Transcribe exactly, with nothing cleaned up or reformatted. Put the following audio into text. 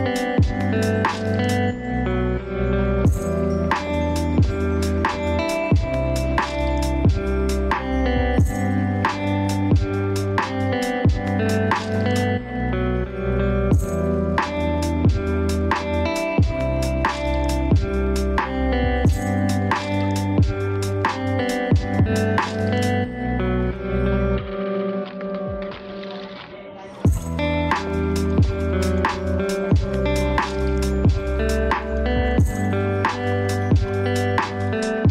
(no speech)